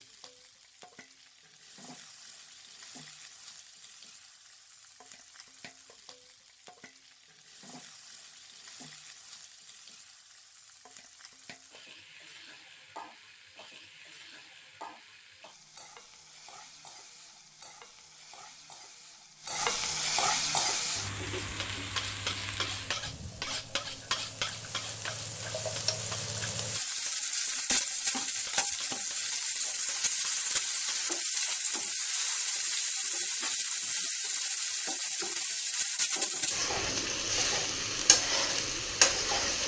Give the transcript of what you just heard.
(no speech)